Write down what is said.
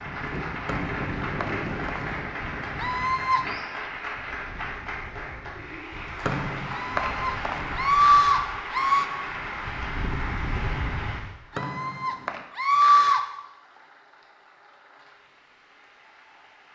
(no speech)